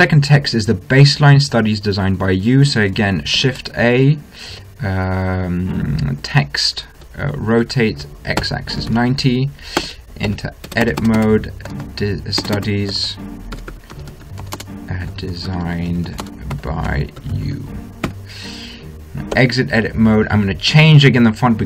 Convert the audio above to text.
Second text is the baseline studies designed by you. So again, Shift A, text, rotate x-axis 90, into edit mode, studies designed by you. Exit edit mode. I'm going to change again the font